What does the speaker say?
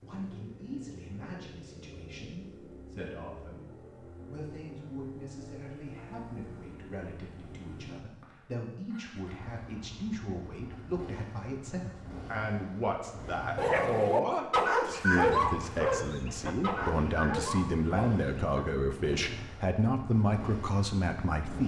One can easily imagine a situation, said Arthur, where things wouldn't necessarily have no weight relatively to each other, though each would have its usual weight looked at by itself. And what's that for? Sneered His Excellency, gone down to see them land their cargo of fish, had not the microcosm at my feet